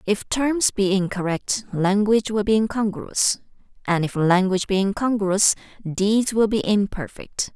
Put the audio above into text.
If terms be incorrect, language will be incongruous. And if language be incongruous, deeds will be imperfect.